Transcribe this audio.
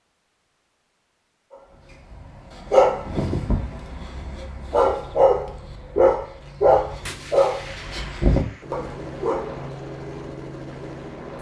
(no speech)